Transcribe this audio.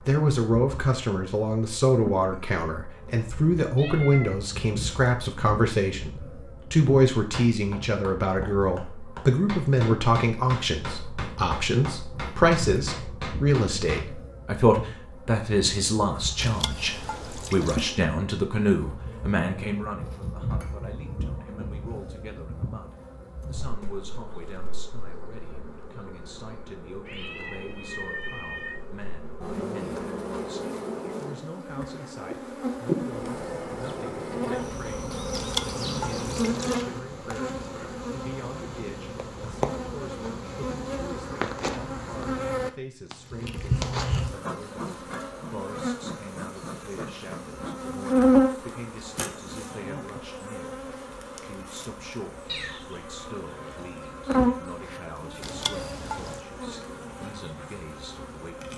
There was a row of customers along the soda water counter, and through the open windows came scraps of conversation. Two boys were teasing each other about a girl. A group of men were talking auctions. Options, prices, real estate. I thought, that is his last charge. We rushed down to the canoe. A man came running from the hut, but I leaped on him and we rolled together in the mud. The sun was halfway down the sky already, and coming in sight in the opening of the bay, we saw a prow, a man, and there was no house in sight, no woman, nothing, no train. Beyond the ditch, faces strangely. Forests came out of the clear shadows, became distinct as if they had rushed near. She would stop short, great stir of leaves, nodding boughs of swelling branches, and gazed away.